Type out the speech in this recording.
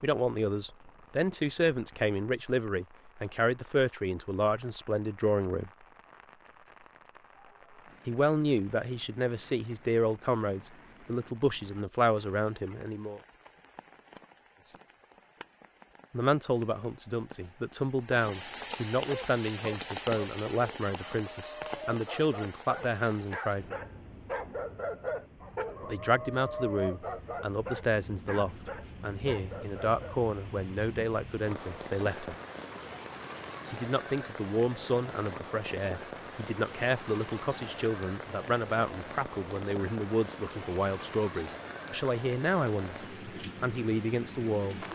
We don't want the others." Then 2 servants came in rich livery, and carried the fir tree into a large and splendid drawing room. He well knew that he should never see his dear old comrades, the little bushes and the flowers around him, any more. The man told about Humpty Dumpty, that tumbled down, who notwithstanding came to the throne and at last married the princess, and the children clapped their hands and cried. They dragged him out of the room, and up the stairs into the loft, and here, in a dark corner where no daylight could enter, they left him. He did not think of the warm sun and of the fresh air. He did not care for the little cottage children that ran about and crackled when they were in the woods looking for wild strawberries. What shall I hear now, I wonder? And he leaned against the wall,